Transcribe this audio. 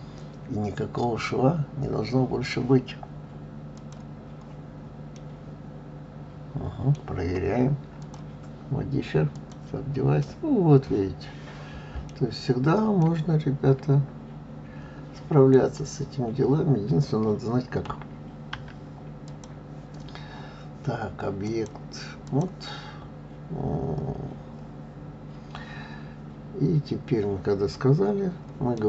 Никакого шва не должно больше быть. Ага, проверяем. Модифер, девайс. Ну, вот видите. То есть всегда можно, ребята, справляться с этими делами. Единственное, надо знать как. Так, объект. Вот. И теперь мы когда сказали, мы говорим.